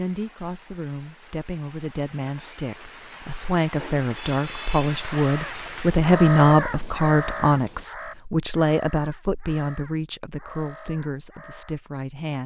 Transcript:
Dundee crossed the room, stepping over the dead man's stick, a swank affair of dark, polished wood, with a heavy knob of carved onyx, which lay about a foot beyond the reach of the curled fingers of the stiff right hand.